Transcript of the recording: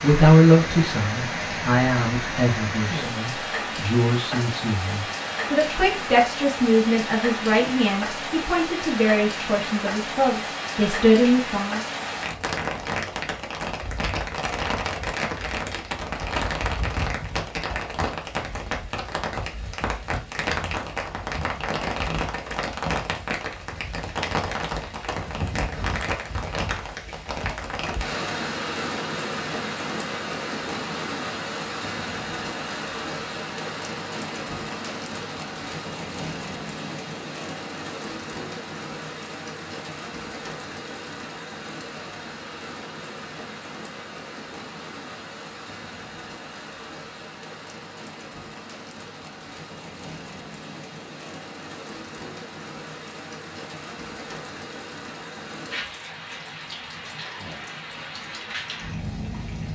With our love to song, I am ever grateful. Yours sincerely. With a quick, dexterous movement of his right hand, he pointed to various portions of his clothes. They stood in the thaw.